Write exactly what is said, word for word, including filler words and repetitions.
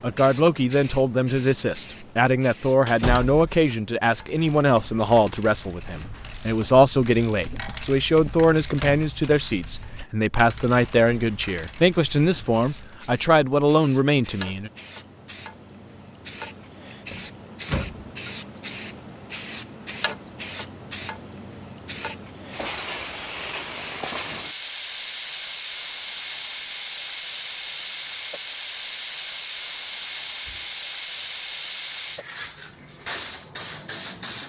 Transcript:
Utgard Loki then told them to desist, adding that Thor had now no occasion to ask anyone else in the hall to wrestle with him, and it was also getting late, so he showed Thor and his companions to their seats, and they passed the night there in good cheer. Vanquished in this form, I tried what alone remained to me.